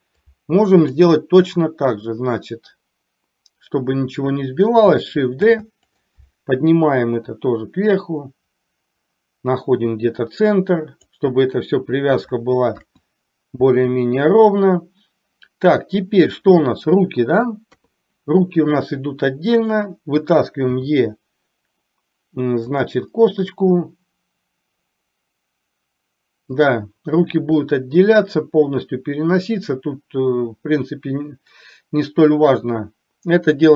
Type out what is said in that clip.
Можем сделать точно так же. Значит, чтобы ничего не сбивалось, Shift-D. Поднимаем это тоже кверху. Находим где-то центр, чтобы это все привязка была более-менее ровно. Так, теперь что у нас? Руки, да? Руки у нас идут отдельно. Вытаскиваем Е, значит, косточку. Да, руки будут отделяться, полностью переноситься. Тут, в принципе, не столь важно. Это дело